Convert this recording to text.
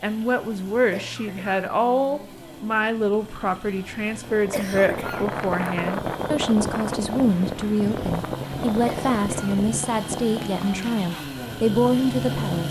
And what was worse, she had all my little property transferred to her beforehand. Potions caused his wound to reopen. He bled fast, and in this sad state, yet in triumph, they bore him to the palace.